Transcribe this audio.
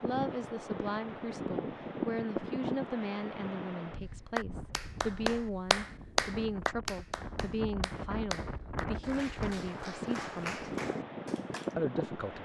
Love is the sublime crucible wherein the fusion of the man and the woman takes place. The being one, the being triple, the being final, the human trinity proceeds from it. Out of difficulty.